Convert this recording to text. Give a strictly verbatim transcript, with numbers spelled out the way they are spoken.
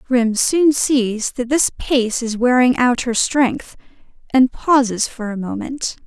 Rim soon sees that this pace is wearing out her strength, and pauses for a moment.